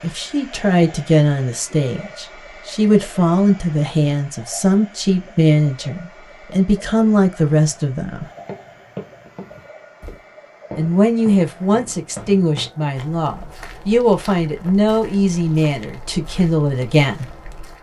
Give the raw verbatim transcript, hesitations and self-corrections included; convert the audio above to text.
If she tried to get on the stage, she would fall into the hands of some cheap manager and become like the rest of them. And when you have once extinguished my love, you will find it no easy matter to kindle it again.